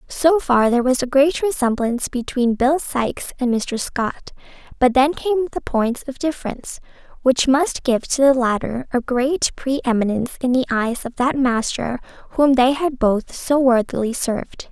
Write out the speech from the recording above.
So far, there was a great resemblance between Bill Sikes and Mr. Scott, but then came the points of difference, which must give to the latter a great preeminence in the eyes of that master whom they had both so worthily served.